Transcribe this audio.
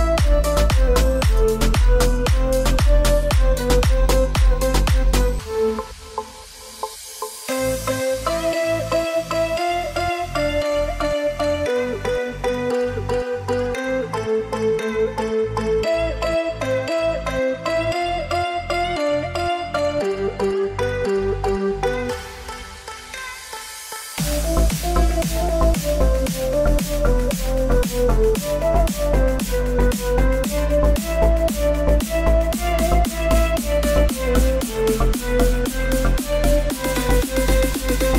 (no speech)